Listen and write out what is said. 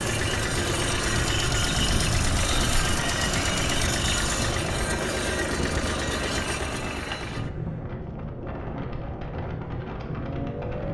(no speech)